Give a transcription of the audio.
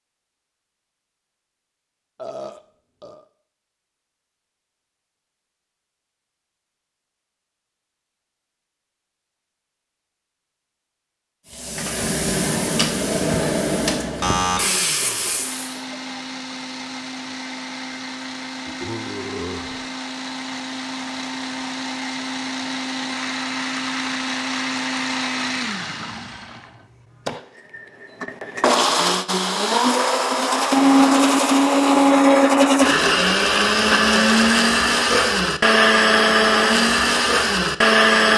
Uh, uh,